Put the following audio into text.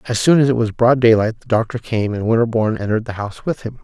As soon as it was broad daylight, the doctor came, and Winterbourne entered the house with him.